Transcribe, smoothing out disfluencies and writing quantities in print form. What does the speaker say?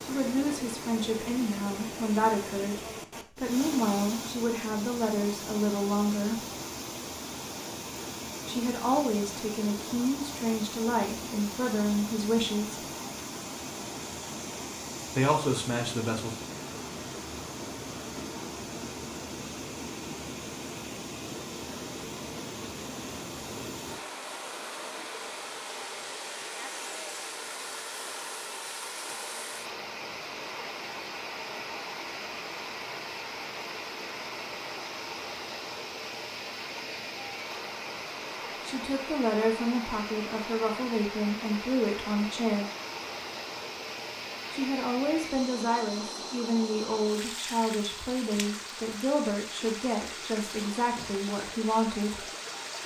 She would lose his friendship anyhow when that occurred, but meanwhile she would have the letters a little longer. She had always taken a keen, strange delight in furthering his wishes. They also smashed the vessel. She took the letter from the pocket of her ruffled apron and threw it on a chair. She had always been desirous, even in the old, childish playdays, that Gilbert should get just exactly what he wanted.